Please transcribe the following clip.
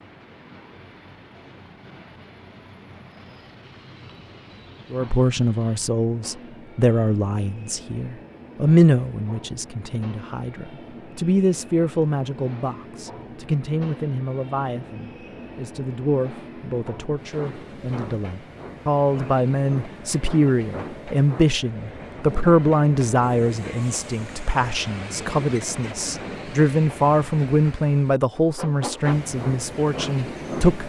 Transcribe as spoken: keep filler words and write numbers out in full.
For a portion of our souls, there are lions here, a minnow in which is contained a hydra. To be this fearful magical box, to contain within him a leviathan, is to the dwarf both a torture and a delight. Called by men superior, ambition, the purblind desires of instinct, passions, covetousness, driven far from Gwynplaine by the wholesome restraints of misfortune, took